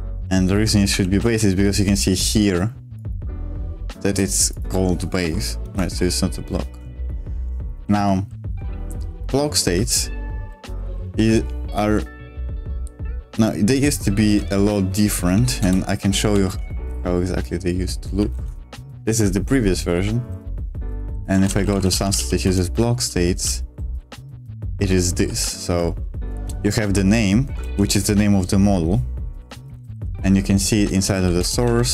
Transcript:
And the reason it should be base is because you can see here that it's called base, right? So it's not a block. Now, block states they used to be a lot different, and I can show you how exactly they used to look. This is the previous version, and if I go to something that uses block states, it is this. So you have the name, which is the name of the model, and you can see it inside of the source.